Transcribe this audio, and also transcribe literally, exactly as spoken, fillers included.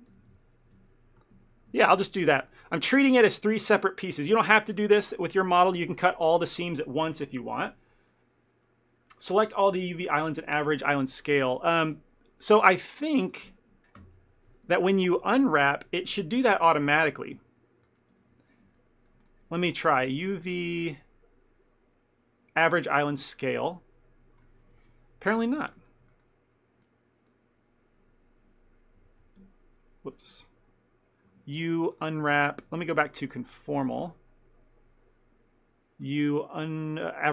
Yeah, I'll just do that. I'm treating it as three separate pieces. You don't have to do this with your model. You can cut all the seams at once if you want. Select all the U V islands and average island scale. Um, so I think that when you unwrap, it should do that automatically. Let me try U V average island scale. Apparently not. Whoops. You unwrap. Let me go back to conformal. You un uh,